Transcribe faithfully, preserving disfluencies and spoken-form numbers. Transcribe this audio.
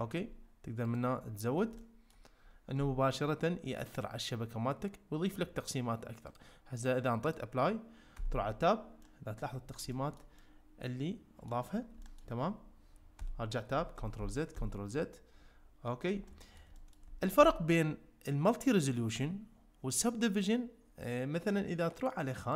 اوكي تقدر منه تزود انه مباشرة يأثر على الشبكة مالتك ويضيف لك تقسيمات اكثر. هسه اذا انطيت ابلاي تروح على تاب، اذا تلاحظ التقسيمات اللي اضافها تمام. ارجع تاب كنترول زد كنترول زد. اوكي الفرق بين المالتي ريزوليوشن والسب ديفيجن، مثلا اذا تروح على خان